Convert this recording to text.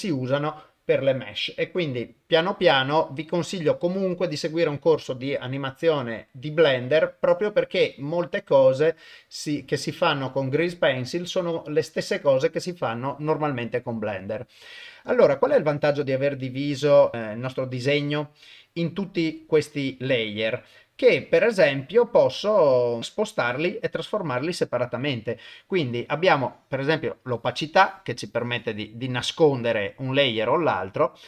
si usano per le mesh. E quindi piano piano vi consiglio comunque di seguire un corso di animazione di Blender, proprio perché molte cose che si fanno con Grease Pencil sono le stesse cose che si fanno normalmente con Blender. Allora, qual è il vantaggio di aver diviso il nostro disegno in tutti questi layer? Che per esempio posso spostarli e trasformarli separatamente. Quindi abbiamo per esempio l'opacità che ci permette di nascondere un layer o l'altro,